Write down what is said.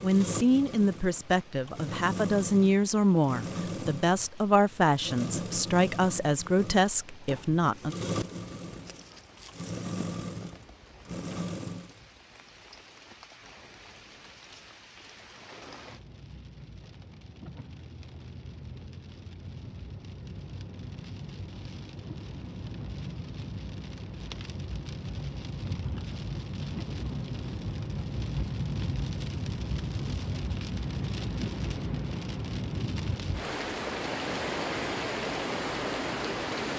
When seen in the perspective of half a dozen years or more, the best of our fashions strike us as grotesque, if not